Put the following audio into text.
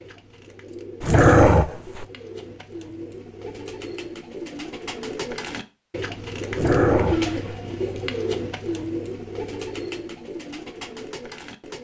(no speech)